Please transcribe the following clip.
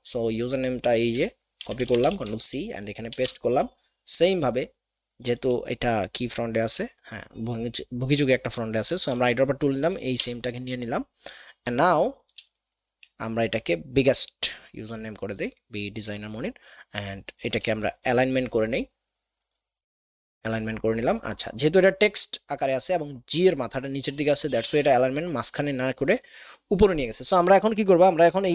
so user নেমটা এই যে কপি করলাম কন্ট্রোল সি এন্ড এখানে পেস্ট করলাম সেম ভাবে যেহেতু এটা কি ফ্রন্টে আছে হ্যাঁ ভুগিযুগে একটা ফ্রন্টে আছে সো আমরা আইড্রপার টুল নিলাম এই সেমটাকে নিয়ে নিলাম এন্ড নাও আমরা এটাকে বিগেস্ট ইউজার নেম করে দেই বি ডিজাইনার মনির এন্ড এটাকে আমরা অ্যালাইনমেন্ট করে নেই অ্যালাইনমেন্ট করে নিলাম আচ্ছা যেহেতু এটা টেক্সট আকারে আছে এবং জি এর মাথাটা নিচের দিকে আছে দ্যাটস ওয়াই এটা অ্যালাইনমেন্ট মাঝখানে না করে উপরে নিয়ে গেছে সো আমরা এখন কি করব আমরা এখন